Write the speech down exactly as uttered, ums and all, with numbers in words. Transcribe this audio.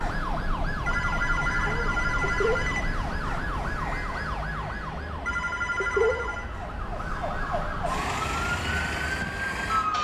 (no speech)